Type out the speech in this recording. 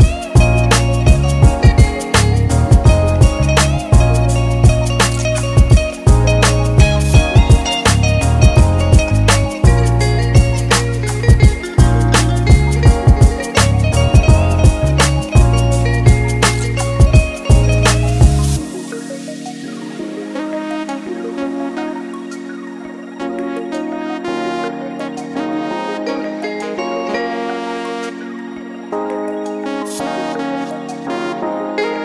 (no speech)